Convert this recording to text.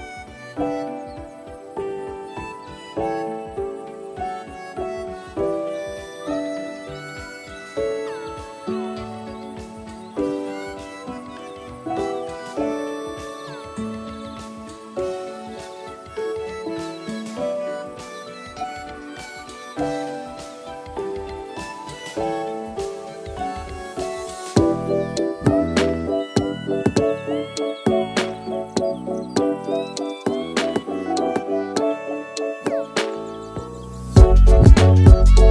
(no speech)